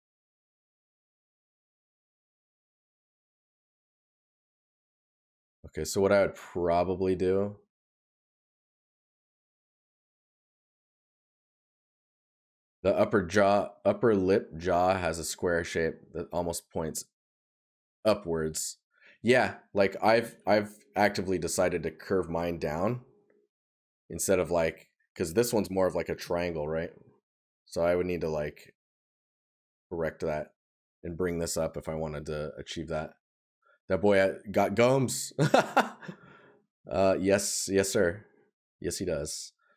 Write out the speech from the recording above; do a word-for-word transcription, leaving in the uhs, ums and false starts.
Okay, so what I would probably do the upper jaw, upper lip jaw has a square shape that almost points upwards. Yeah, like I've I've actively decided to curve mine down instead of like, because this one's more of like a triangle, right? So I would need to like correct that and bring this up if I wanted to achieve that. That boy got gums. uh, yes, yes, sir. Yes, he does.